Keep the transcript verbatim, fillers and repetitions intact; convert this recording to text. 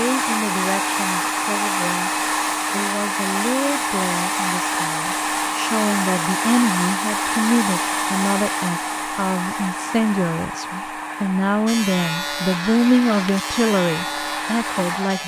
in the direction of Cobra, there was a lurid glare in the sky, showing that the enemy had committed another act of incendiarism, and now and then the booming of the artillery echoed like